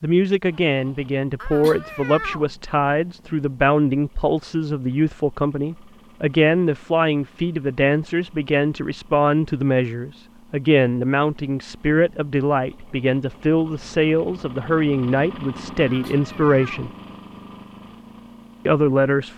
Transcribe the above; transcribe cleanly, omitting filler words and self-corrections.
The music again began to pour its voluptuous tides through the bounding pulses of the youthful company. Again the flying feet of the dancers began to respond to the measures. Again the mounting spirit of delight began to fill the sails of the hurrying night with steady inspiration. Other letters